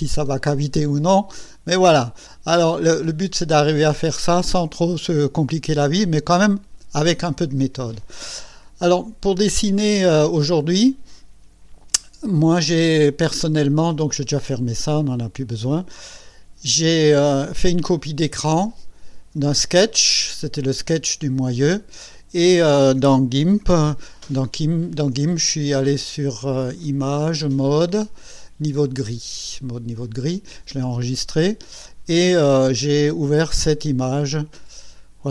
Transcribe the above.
si ça va caviter ou non, mais voilà. Alors le but c'est d'arriver à faire ça sans trop se compliquer la vie, mais quand même avec un peu de méthode. Alors pour dessiner aujourd'hui, moi j'ai personnellement, donc j'ai déjà fermé ça, on n'en a plus besoin, j'ai fait une copie d'écran d'un sketch, c'était le sketch du Moyeu, et dans GIMP, je suis allé sur Images, Mode, niveau de gris, je l'ai enregistré, et j'ai ouvert cette image.